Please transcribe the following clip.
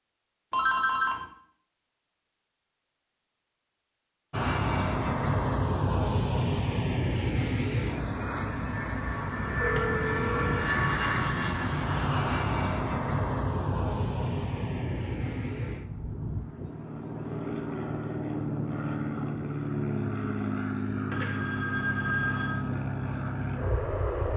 (no speech)